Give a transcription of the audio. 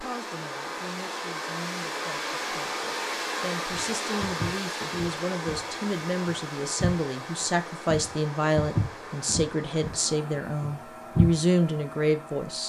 paused a moment during which he examined the corpse with care. Then, persisting in the belief that he was one of those timid members of the assembly who sacrificed the inviolate and sacred head to save their own, he resumed in a grave voice,